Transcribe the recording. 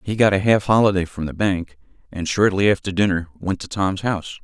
He got a half holiday from the bank, and shortly after dinner went to Tom's house.